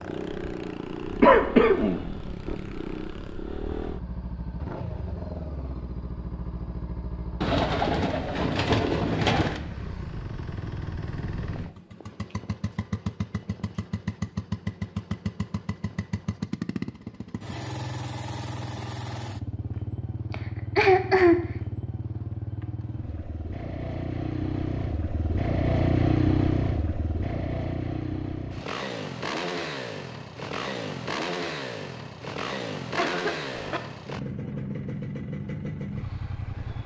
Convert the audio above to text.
(no speech)